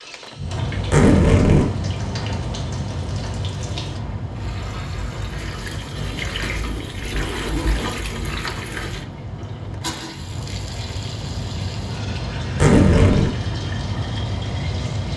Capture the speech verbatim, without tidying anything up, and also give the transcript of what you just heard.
(no speech)